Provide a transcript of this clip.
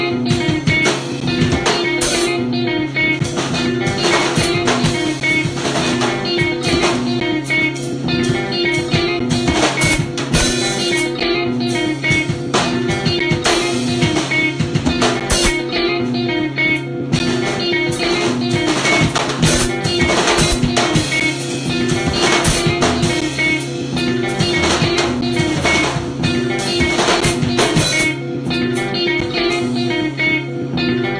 (no speech)